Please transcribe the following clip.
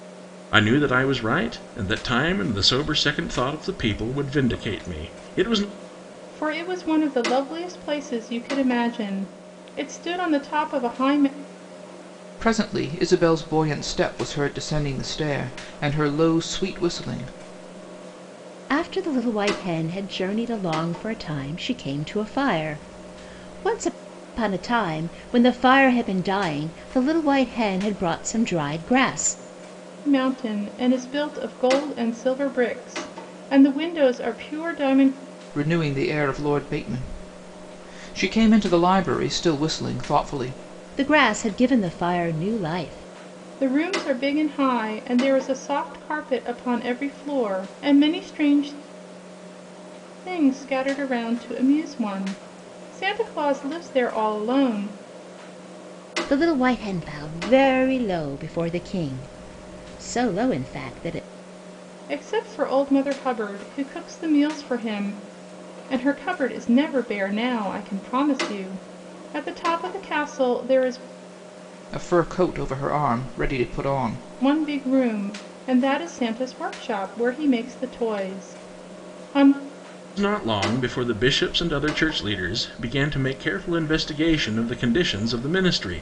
I knew that I was right, and that time and the sober second thought of the people would vindicate me. For it was one of the loveliest places you could imagine. It stood on the top of a high mountain. Presently Isabel's buoyant step was heard descending the stair, and her low, sweet whistling. After the little white hen had journeyed along for a time, she came to a fire. Once upon a time, when the fire had been dying, the little white hen had brought some dried grass. Mountain, and is built of gold and silver bricks, and the windows are pure diamond. Renewing the air of Lord Bateman. She came into the library, still whistling thoughtfully. The grass had given the fire new life. The rooms are big and high, and there is a soft carpet upon every floor, and many strange things scattered around to amuse one. Santa Claus lives there all alone. The little white hen bowed very low before the king. So low, in fact, that it... Except for Old Mother Hubbard, who cooks the meals for him. And her cupboard is never bare now, I can promise you. At the top of the castle there is a fur coat over her arm, ready to put on. One big room, and that is Santa's workshop, where he makes the toys. Not long before the bishops and other church leaders began to make careful investigation of the conditions of the ministry.